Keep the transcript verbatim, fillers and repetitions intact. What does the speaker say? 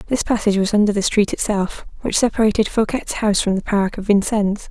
This passage was under the street itself, which separated Fouquet's house from the park of Vincennes.